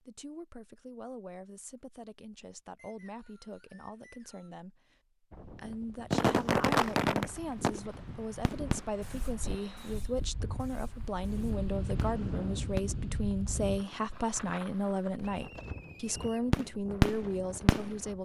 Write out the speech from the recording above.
The two were perfectly well aware of the sympathetic interest that old Mappy took in all that concerned them, and that she had an eye on it during the seances was evidenced by the frequency with which the corner of her blind in the window of the garden room was raised between, say, 9:30 and 11 at night. He squirmed between the rear wheels until he was able